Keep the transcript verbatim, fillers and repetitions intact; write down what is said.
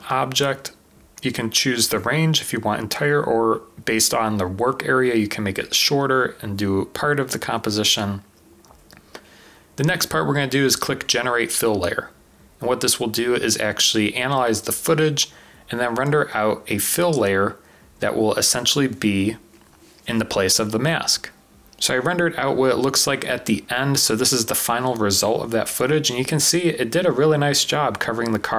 object. You can choose the range if you want entire, or based on the work area, you can make it shorter and do part of the composition. The next part we're going to do is click Generate Fill Layer. And what this will do is actually analyze the footage and then render out a fill layer that will essentially be in the place of the mask. So I rendered out what it looks like at the end. So this is the final result of that footage, and you can see it did a really nice job covering the car.